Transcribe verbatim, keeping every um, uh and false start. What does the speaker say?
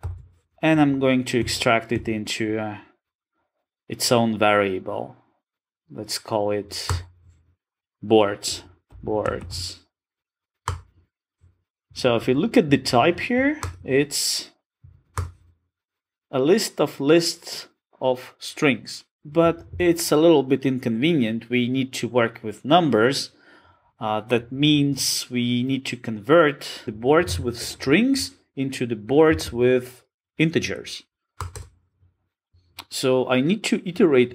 and I'm going to extract it into uh, its own variable. Let's call it boards. Boards. So if you look at the type here, it's a list of lists of strings, but it's a little bit inconvenient. We need to work with numbers. Uh, that means we need to convert the boards with strings into the boards with integers. So I need to iterate